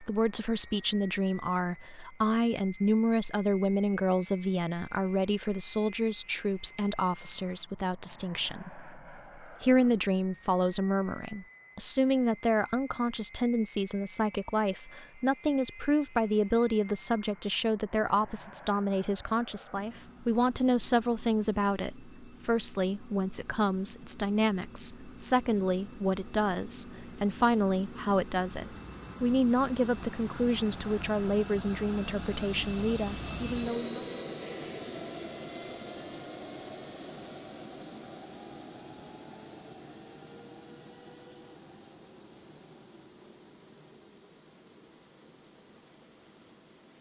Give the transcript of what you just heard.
The words of her speech in the dream are, "I and numerous other women and girls of Vienna are ready for the soldiers, troops, and officers without distinction." Here in the dream follows a murmuring. Assuming that there are unconscious tendencies in the psychic life, nothing is proved by the ability of the subject to show that their opposites dominate his conscious life. We want to know several things about it. Firstly, whence it comes, its dynamics. Secondly, what it does. And finally, how it does it. We need not give up the conclusions to which our labors in dream interpretation lead us, even though we must...